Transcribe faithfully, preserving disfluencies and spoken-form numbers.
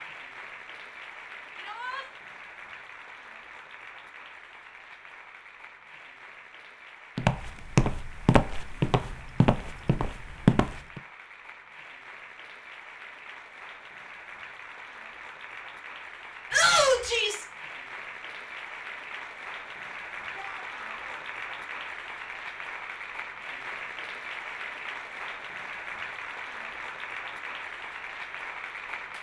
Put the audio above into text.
Terus. Oh, jeez.